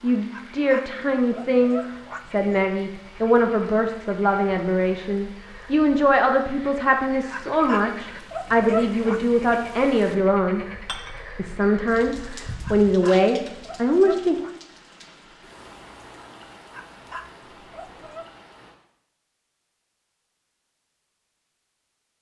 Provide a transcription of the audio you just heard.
"You dear tiny thing," said Maggie, in one of her bursts of loving admiration. "You enjoy other people's happiness so much, I believe you would do without any of your own. And sometimes, when he's away, I almost think..."